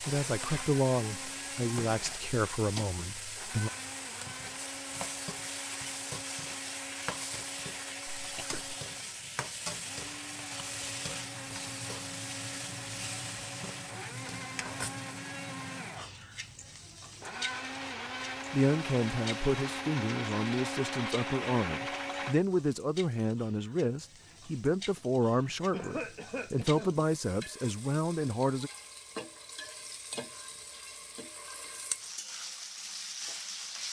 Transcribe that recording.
But as I crept along, I relaxed care for a moment. The Uncantab put his fingers on the assistant's upper arm. Then with his other hand on his wrist, he bent the forearm sharper and felt the biceps as round and hard as a...